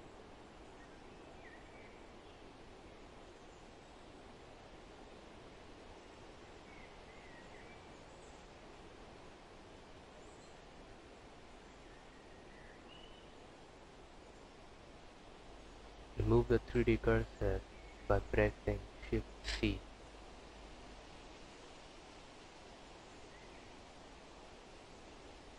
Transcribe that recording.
Remove the 3D cursor by pressing Shift-C.